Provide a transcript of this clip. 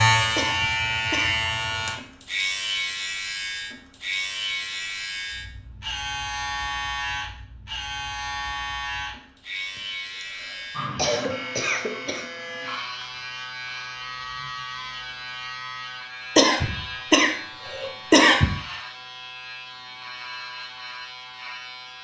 (no speech)